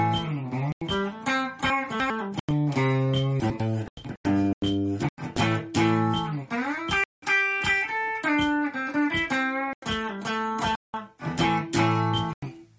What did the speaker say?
(no speech)